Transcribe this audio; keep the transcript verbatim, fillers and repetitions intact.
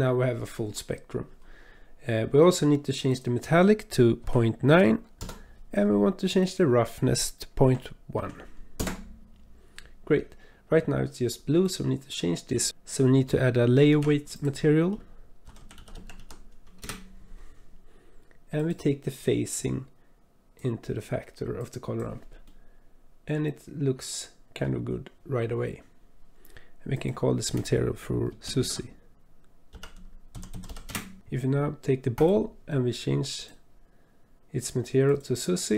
Now we have a full spectrum. Uh, we also need to change the metallic to zero point nine, and we want to change the roughness to zero point one. Great. Right now it's just blue, so we need to change this. So we need to add a layer weight material. And we take the facing into the factor of the color ramp. And it looks kind of good right away. And we can call this material for Susie. If you now take the ball and we change its material to Susie,